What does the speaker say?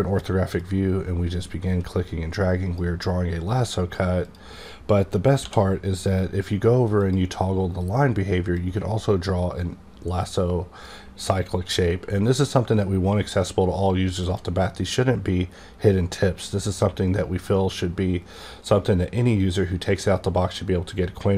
an orthographic view, and we just begin clicking and dragging. We're drawing a lasso cut. But the best part is that if you go over and you toggle the line behavior, you can also draw a lasso cyclic shape. And this is something that we want accessible to all users off the bat. These shouldn't be hidden tips. This is something that we feel should be something that any user who takes it out the box should be able to get acquainted